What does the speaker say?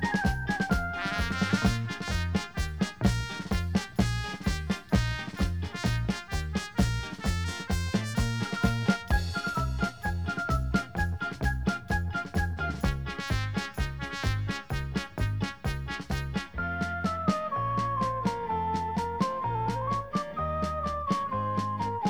(no speech)